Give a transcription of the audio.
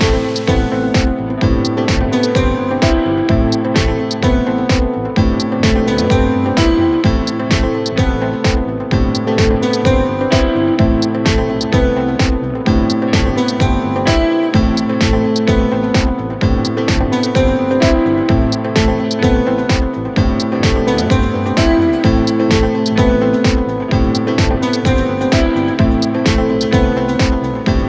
(no speech)